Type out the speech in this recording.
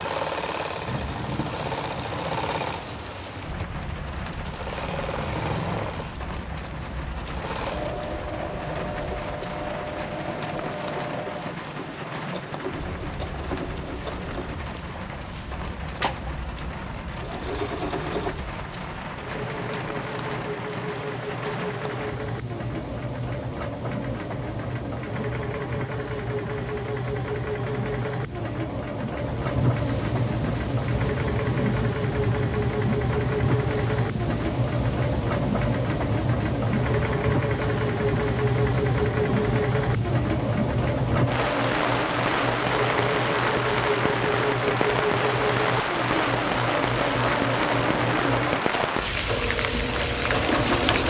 (no speech)